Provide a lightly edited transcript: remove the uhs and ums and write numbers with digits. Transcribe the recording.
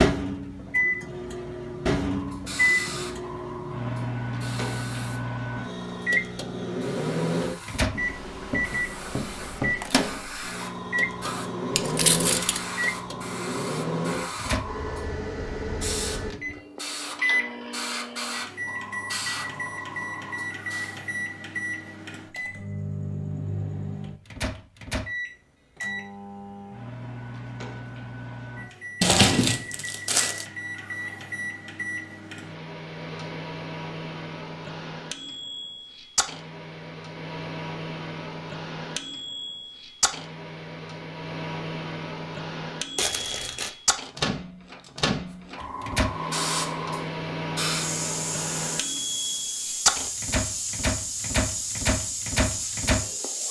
(no speech)